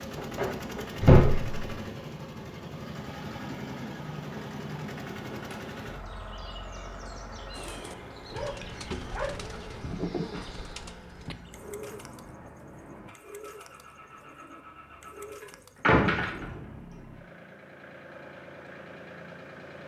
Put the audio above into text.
(no speech)